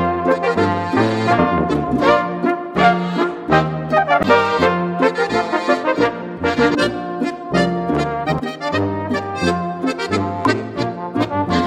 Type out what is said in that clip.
(no speech)